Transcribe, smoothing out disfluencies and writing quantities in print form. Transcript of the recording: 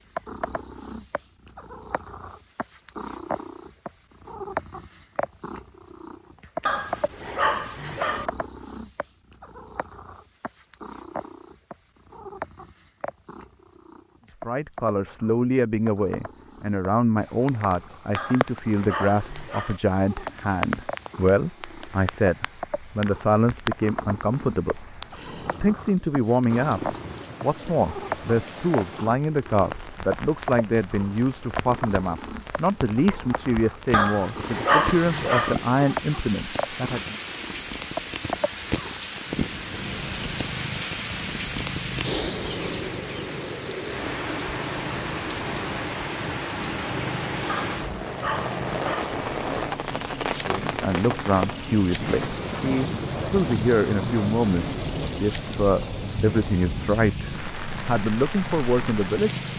Bright colors slowly ebbing away, and around my own heart I seemed to feel the grasp of a giant hand. "Well?" I said, when the silence became uncomfortable. "Things seem to be warming up. What's more, there's tools lying in the car that looks like they'd been used to fasten them up." Not the least mysterious thing was the disappearance of the iron implement that had and looked round curiously. "He will be here in a few moments if everything is right." Had been looking for work in the village?